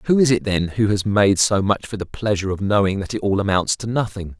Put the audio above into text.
Who is it then who has made so much for the pleasure of knowing that it all amounts to nothing?